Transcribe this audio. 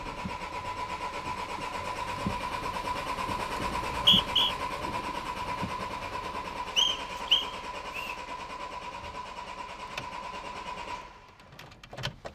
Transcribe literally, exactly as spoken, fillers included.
(no speech)